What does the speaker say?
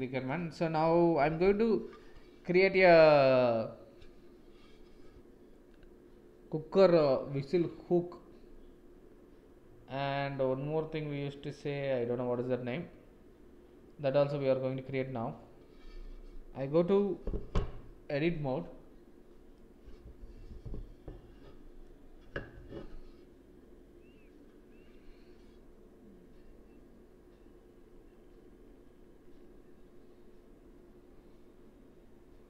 bigger one. So now I'm going to create a cooker whistle hook, and one more thing we used to say, I don't know what is that name, that also we are going to create now. I go to edit mode,